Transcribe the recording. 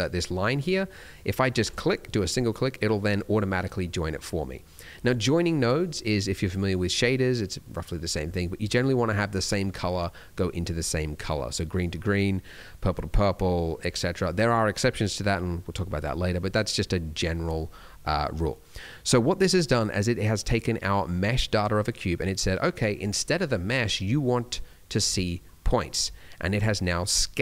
this line here. If I just click, do a single click, it'll then automatically join it for me. Now, joining nodes is, if you're familiar with shaders, it's roughly the same thing, but you generally want to have the same color go into the same color. So green to green, purple to purple, etc. There are exceptions to that, and we'll talk about that later, but that's just a general rule. So what this has done is it has taken our mesh data of a cube and it said, okay, instead of the mesh, you want to see points. And it has now scaled